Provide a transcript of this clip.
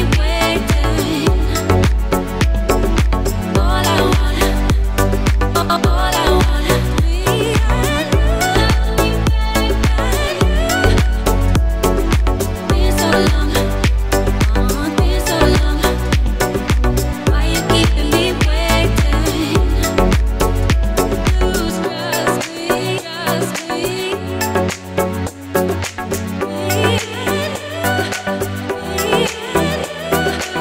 (no speech)